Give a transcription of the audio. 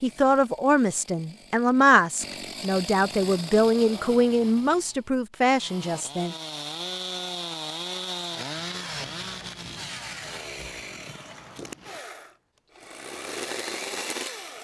He thought of Ormiston and Lamask. No doubt they were billing and cooing in most approved fashion just then.